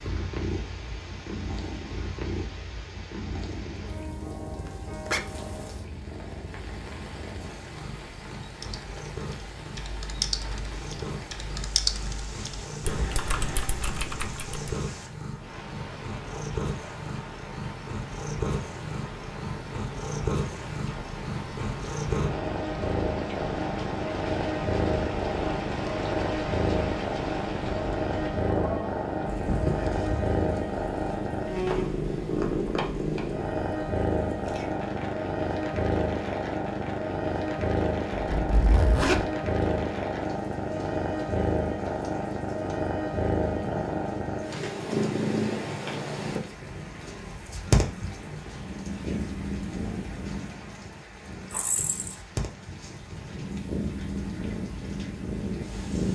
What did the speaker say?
(no speech)